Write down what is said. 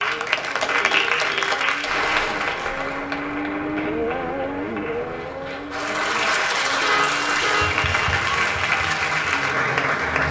(no speech)